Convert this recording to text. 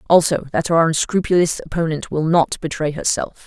Also, that our unscrupulous opponent will not betray herself.